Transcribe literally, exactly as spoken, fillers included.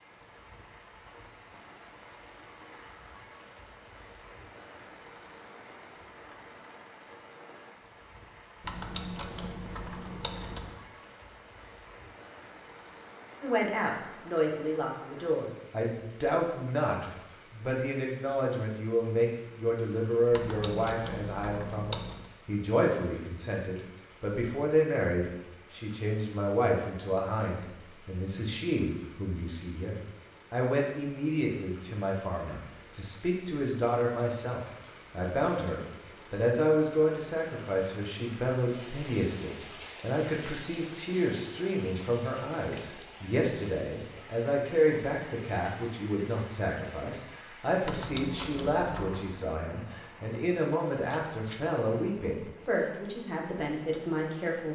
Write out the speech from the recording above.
went out, noisily locking the door. I doubt not, but in acknowledgment you will make your deliverer your wife as I have promised. He joyfully consented, but before they married, she changed my wife into a hind, and this is she whom you see here. I went immediately to my farmer, to speak to his daughter myself. I found her, but as I was going to sacrifice her, she bellowed piteously, and I could perceive tears streaming from her eyes. Yesterday, as I carried back the calf which you would not sacrifice, I perceived she laughed when she saw him, and in a moment after fell a weeping. First, which has had the benefit of my careful